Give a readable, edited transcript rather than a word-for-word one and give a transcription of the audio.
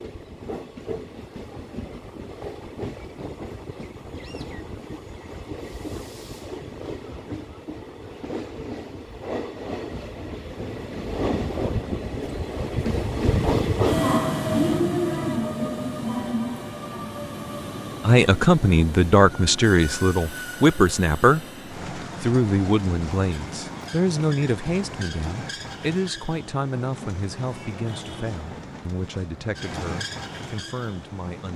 I accompanied the dark, mysterious little whippersnapper through the woodland glades. There is no need of haste, madame. It is quite time enough when his health begins to fail, in which I detected her, confirmed my